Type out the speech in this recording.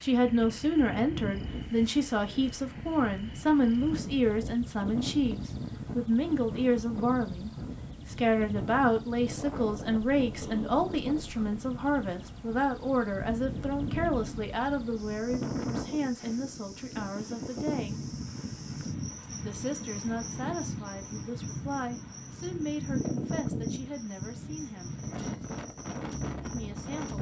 She had no sooner entered than she saw heaps of corn, some in loose ears and some in sheaves, with mingled ears of barley. Scattered about lay sickles and rakes and all the instruments of harvest, without order, as if thrown carelessly out of the weary workers' hands in the sultry hours of the day. The sisters, not satisfied with this reply, soon made her confess that she had never seen him. "Give me a sample